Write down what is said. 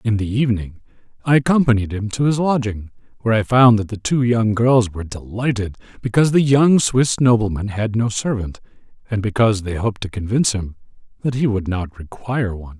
In the evening, I accompanied him to his lodging, where I found that the 2 young girls were delighted because the young Swiss nobleman had no servant, and because they hoped to convince him that he would not require one.